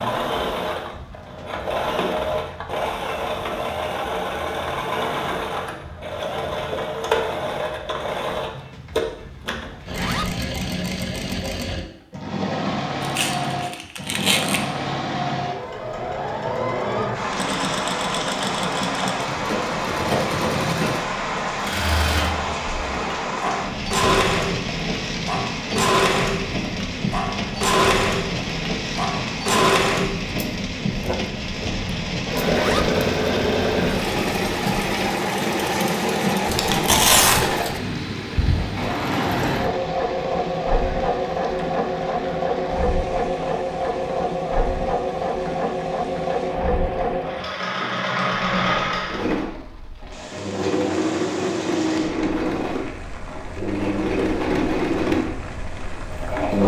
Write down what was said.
(no speech)